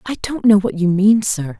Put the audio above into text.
I don't know what you mean, sir.